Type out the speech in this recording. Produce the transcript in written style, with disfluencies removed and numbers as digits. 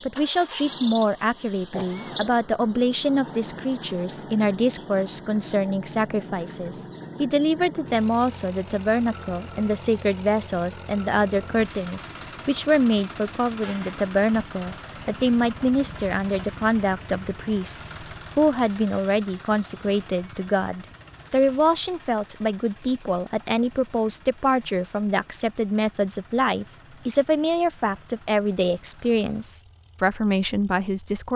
But we shall treat more accurately about the oblation of these creatures in our discourse concerning sacrifices. He delivered to them also the tabernacle, and the sacred vessels, and the other curtains, which were made for covering the tabernacle, that they might minister under the conduct of the priests, who had been already consecrated to God. The revulsion felt by good people at any proposed departure from the accepted methods of life is a familiar fact of everyday experience. Reformation by his Discourse